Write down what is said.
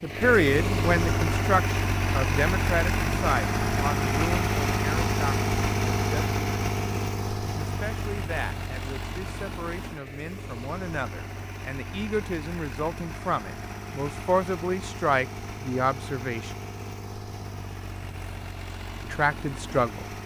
The period when the construction of democratic society on the ruins of the aristocracy was just beginning, especially that at which this separation of men from one another and the egotism resulting from it most forcibly strike the observation. Protracted struggle.